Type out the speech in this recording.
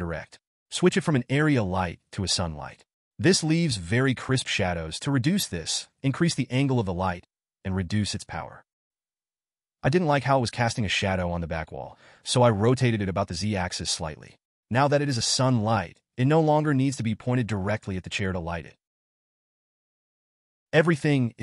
direct. Switch it from an area light to a sunlight. This leaves very crisp shadows. To reduce this, increase the angle of the light and reduce its power. I didn't like how it was casting a shadow on the back wall, so I rotated it about the Z-axis slightly. Now that it is a sunlight, it no longer needs to be pointed directly at the chair to light it. Everything